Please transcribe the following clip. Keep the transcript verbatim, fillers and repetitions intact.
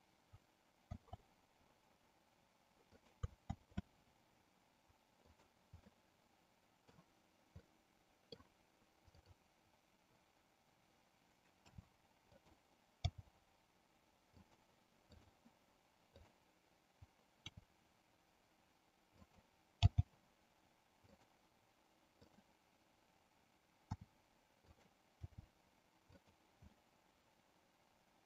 (no speech)